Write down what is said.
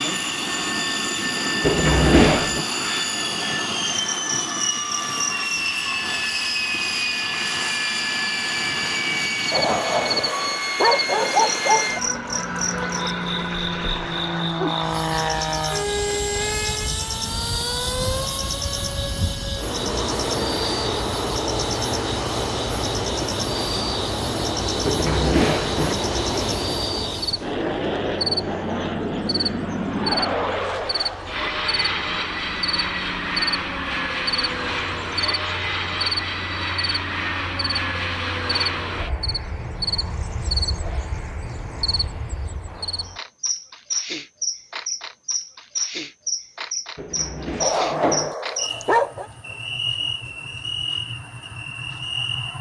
(no speech)